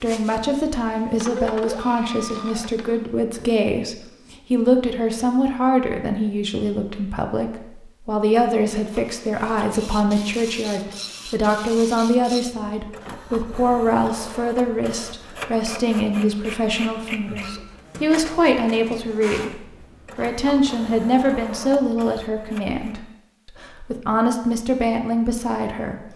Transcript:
During much of the time, Isabel was conscious of Mr. Goodwood's gaze. He looked at her somewhat harder than he usually looked in public. While the others had fixed their eyes upon the churchyard, the doctor was on the other side, with poor Ralph's further wrist resting in his professional fingers. He was quite unable to read. Her attention had never been so little at her command. With honest Mr. Bantling beside her,